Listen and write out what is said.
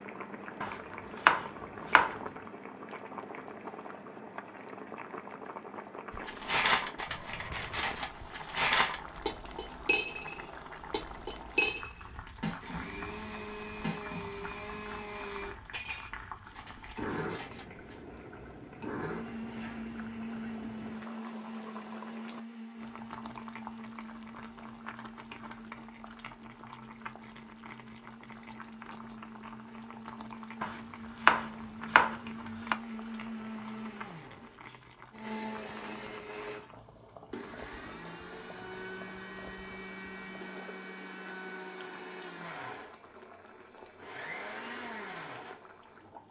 (no speech)